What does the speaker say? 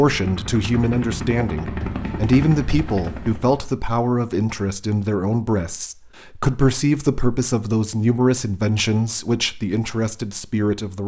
proportioned to human understanding, and even the people who felt the power of interest in their own breasts could perceive the purpose of those numerous inventions which the interested spirit of the